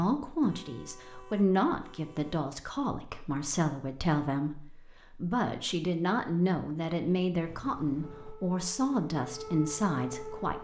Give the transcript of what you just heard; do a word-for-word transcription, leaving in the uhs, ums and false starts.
All quantities would not give the dolls colic, Marcella would tell them, but she did not know that it made their cotton or sawdust insides quite